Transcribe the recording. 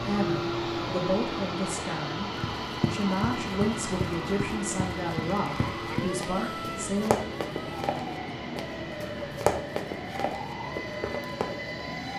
Abby, the boat of the sky, Shamash links with the Egyptian Sinai rock, whose bark sailed